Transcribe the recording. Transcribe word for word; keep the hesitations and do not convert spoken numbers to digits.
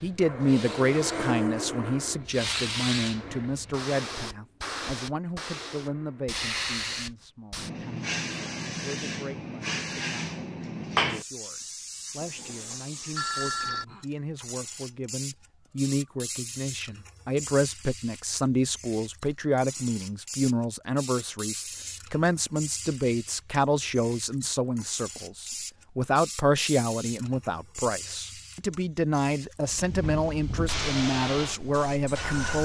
He did me the greatest kindness when he suggested my name to Mister Redpath as one who could fill in the vacancies in the small town, where the great money could not be assured. Last year, nineteen fourteen, he and his work were given unique recognition. I addressed picnics, Sunday schools, patriotic meetings, funerals, anniversaries, commencements, debates, cattle shows, and sewing circles, without partiality and without price. To be denied a sentimental interest in matters where I have a control